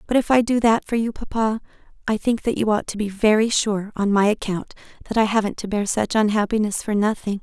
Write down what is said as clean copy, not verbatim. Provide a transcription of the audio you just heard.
But if I do that for you, Papa, I think that you ought to be very sure on my account that I haven't to bear such unhappiness for nothing.